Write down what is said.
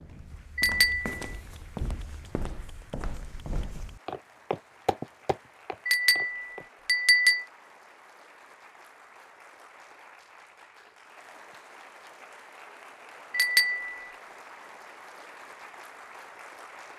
(no speech)